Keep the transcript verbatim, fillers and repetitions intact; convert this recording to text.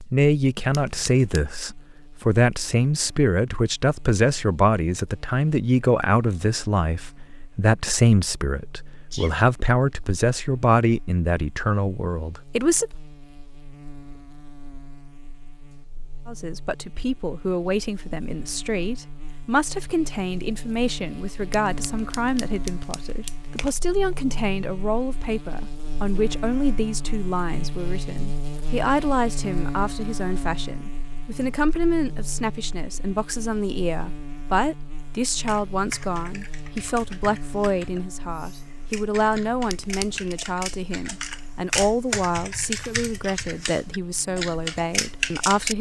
Nay, ye cannot say this. For that same Spirit which doth possess your bodies at the time that ye go out of this life, that same Spirit will have power to possess your body in that eternal world. It was houses, but to people who were waiting for them in the street, must have contained information with regard to some crime that had been plotted. The postilion contained a roll of paper on which only these two lines were written. He idolized him after his own fashion, with an accompaniment of snappishness and boxes on the ear, but, this child once gone, he felt a black void in his heart. He would allow no one to mention the child to him, and all the while secretly regretted that he was so well obeyed. After his